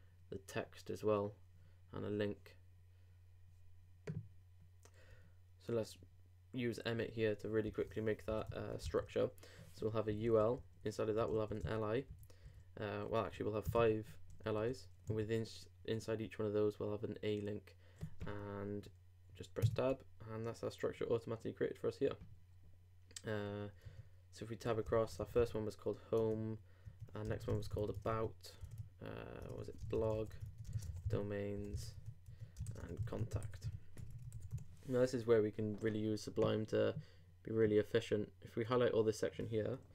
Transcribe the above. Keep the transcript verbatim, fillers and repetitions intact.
the text as well and a link. So let's use Emmet here to really quickly make that uh, structure. So we'll have a U L, inside of that we'll have an L I, uh, well actually we'll have five L Is, and within inside each one of those we'll have an A link, and just press tab and that's our structure automatically created for us here. Uh, so if we tab across, our first one was called home, our next one was called about, uh, what was it, blog, domains, and contact. Now this is where we can really use Sublime to be really efficient. If we highlight all this section here,